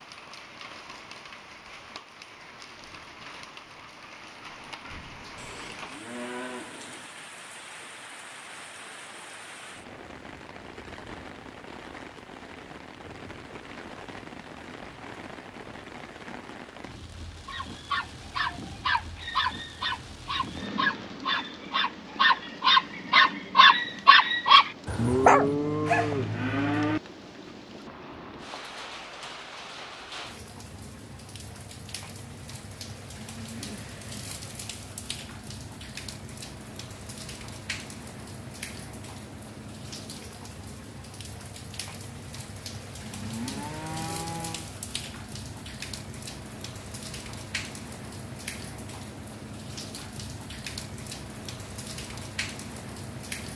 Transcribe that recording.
(no speech)